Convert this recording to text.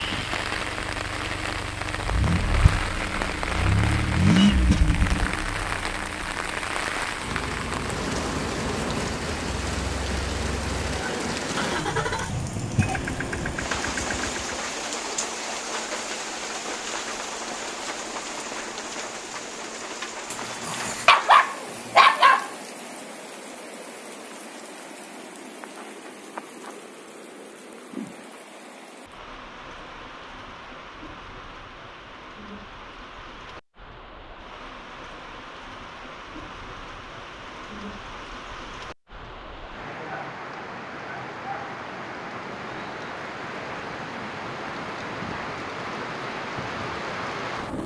(no speech)